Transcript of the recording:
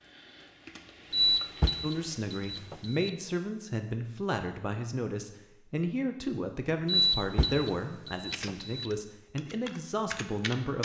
Owner's snuggery. Maidservants had been flattered by his notice, and here too at the governor's party there were, as it seemed to Nicholas, an inexhaustible number of